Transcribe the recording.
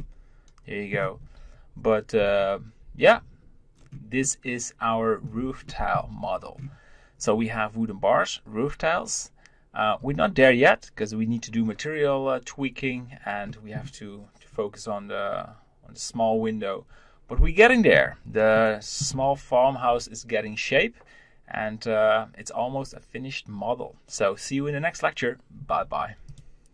There you go. But yeah, this is our roof tile model. So we have wooden bars, roof tiles. We're not there yet because we need to do material tweaking, and we have to focus on the small window. But we're getting there. The small farmhouse is getting shape, and it's almost a finished model. So see you in the next lecture. Bye bye.